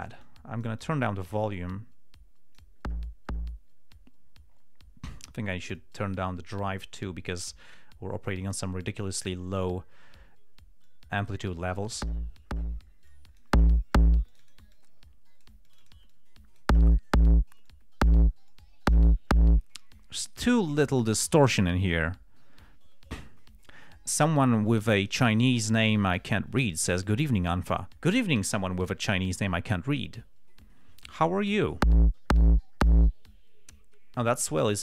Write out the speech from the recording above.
I'm going to turn down the volume. I think I should turn down the drive too, because we're operating on some ridiculously low amplitude levels. There's too little distortion in here. Someone with a Chinese name I can't read says, "Good evening, Anfa." Good evening, someone with a Chinese name I can't read. How are you? Oh, that's swell is